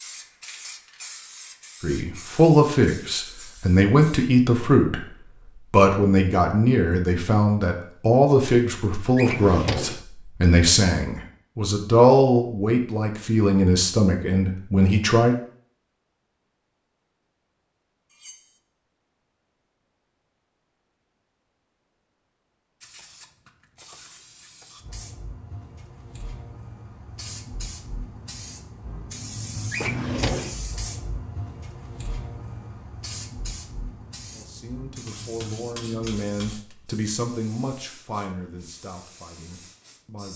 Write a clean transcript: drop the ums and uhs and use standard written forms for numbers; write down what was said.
tree full of figs, and they went to eat the fruit. But when they got near, they found that all the figs were full of grubs, and they sang. It was a dull, weight-like feeling in his stomach, and when he tried seemed to the forlorn young man to be something much finer than stout fighting.